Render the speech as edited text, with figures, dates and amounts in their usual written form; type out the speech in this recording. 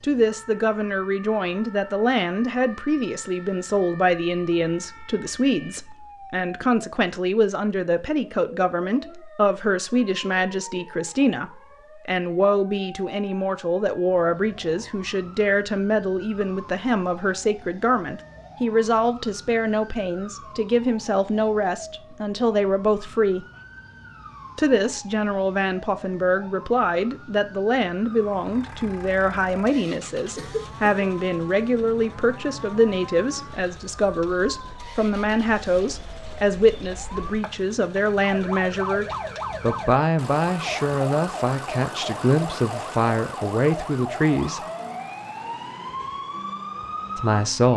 To this the governor rejoined that the land had previously been sold by the Indians to the Swedes, and consequently was under the petticoat government of Her Swedish Majesty Christina, and woe be to any mortal that wore a breeches who should dare to meddle even with the hem of her sacred garment. He resolved to spare no pains, to give himself no rest, until they were both free. To this General Van Poffenburgh replied that the land belonged to their High Mightinesses, having been regularly purchased of the natives, as discoverers, from the Manhattoes, as witness the breaches of their land measurer. But by and by, sure enough, I catched a glimpse of the fire away through the trees. To my soul,